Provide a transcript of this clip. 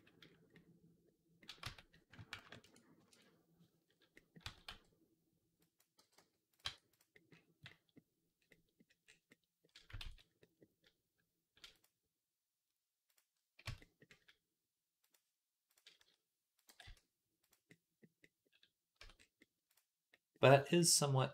But that is somewhat